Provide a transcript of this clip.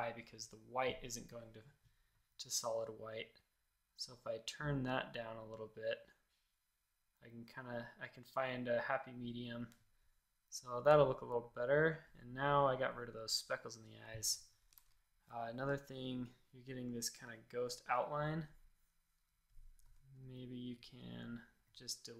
because the white isn't going to solid white. So if I turn that down a little bit, I can find a happy medium. So that'll look a little better. And now I got rid of those speckles in the eyes. Another thing, you're getting this kind of ghost outline. Maybe you can just delete